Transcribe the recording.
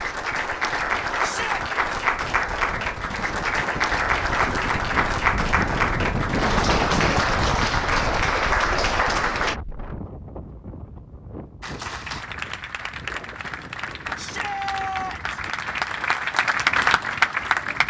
(no speech)